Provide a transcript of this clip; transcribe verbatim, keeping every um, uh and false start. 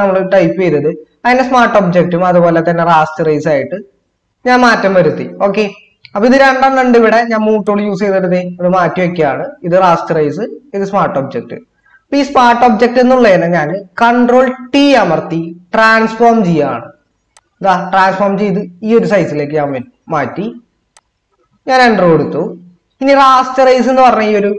നമ്മൾ ടൈപ്പ് ചെയ്തത് അതിന്റെ സ്മാർട്ട് ഒബ്ജക്റ്റും അതുപോലെ തന്നെ റാസ്റ്ററൈസ് ആയിട്ട് ഞാൻ മാറ്റം വരുത്തി. ഓക്കെ, അപ്പൊ ഇത് രണ്ടെണ്ണം ഉണ്ട് ഇവിടെ. ഞാൻ മൂവ് ടൂൾ യൂസ് ചെയ്തെടുത്ത് ഇത് മാറ്റി വെക്കുകയാണ്. ഇത് റാസ്റ്ററൈസ്, ഇത് സ്മാർട്ട് ഒബ്ജക്റ്റ്. അപ്പൊ ഈ സ്മാർട്ട് ഒബ്ജക്റ്റ് എന്നുള്ളതിനെ ഞാൻ കൺട്രോൾ ടി അമർത്തി ട്രാൻസ്ഫോം ചെയ്യാണ്. ഇതാ ട്രാൻസ്ഫോം ചെയ്ത് ഈ ഒരു സൈസിലേക്ക് ഞാൻ മാറ്റി. ഞാൻ എൻ്റർ കൊടുത്തു. ഇനി റാസ്റ്ററൈസ് എന്ന് പറഞ്ഞ ഈ ഒരു